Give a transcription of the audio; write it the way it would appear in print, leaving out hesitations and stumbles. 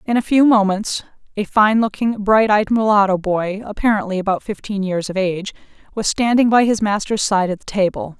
In a few moments, a fine-looking, bright-eyed mulatto boy, apparently about 15 years of age, was standing by his master's side at the table.